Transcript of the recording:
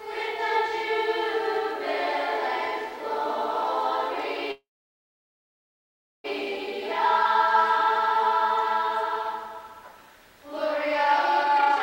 (no speech)